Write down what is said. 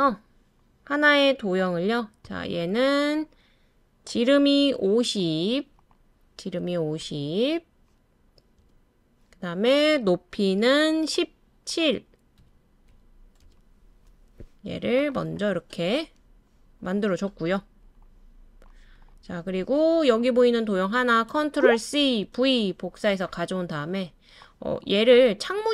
하나의 도형을요. 자, 얘는 지름이 50, 그 다음에 높이는 17. 얘를 먼저 이렇게 만들어 줬고요. 자, 그리고 여기 보이는 도형 하나 컨트롤 C, V 복사해서 가져온 다음에 얘를 창문